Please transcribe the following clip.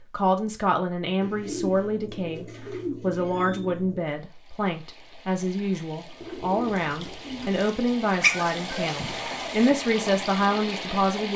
called in Scotland an ambry sorely decayed, was a large wooden bed, planked, as is usual, all around, and opening by a sliding panel. In this recess the Highlanders deposited